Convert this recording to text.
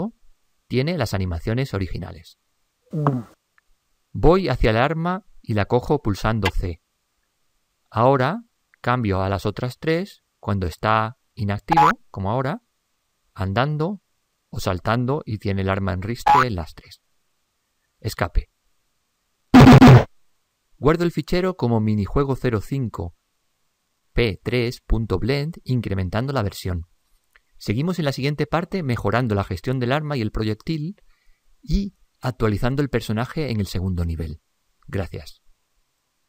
tiene las animaciones originales. Voy hacia el arma y la cojo pulsando C. Ahora cambio a las otras tres cuando está inactivo, como ahora, andando o saltando y tiene el arma en ristre en las tres. Escape. Guardo el fichero como minijuego 05 p3.blend incrementando la versión. Seguimos en la siguiente parte mejorando la gestión del arma y el proyectil y actualizando el personaje en el segundo nivel. Gracias.